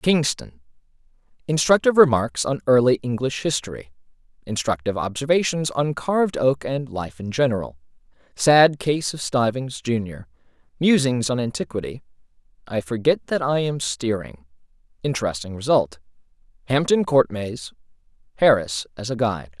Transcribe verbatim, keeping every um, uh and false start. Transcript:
Kingston. Instructive remarks on early English history. Instructive observations on carved oak and life in general. Sad case of Stuyvesant Junior Musings on antiquity. I forget that I am steering. Interesting result. Hampton Court Maze. Harris as a guide.